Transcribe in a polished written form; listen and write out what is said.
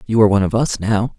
You are one of us now.